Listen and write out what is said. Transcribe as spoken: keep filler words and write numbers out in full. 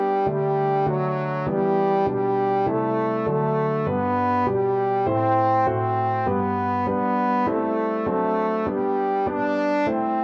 (no speech)